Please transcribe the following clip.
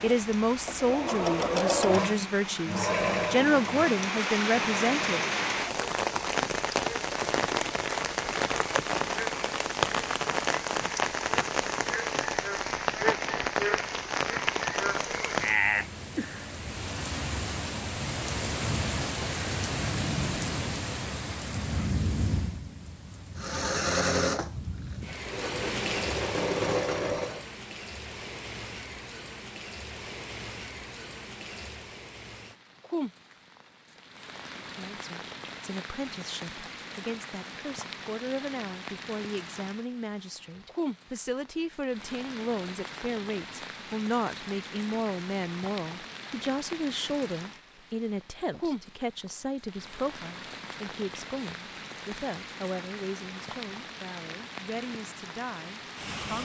It is the most soldierly of a soldier's virtues. General Gordon has been represented. It's an apprenticeship against that cursed quarter of an hour before the examining magistrate. Facility for obtaining loans at fair rates will not make immoral men moral. He jostled his shoulder in an attempt to catch a sight of his profile, and he explained, without, however, raising his tone, valor, readiness to die,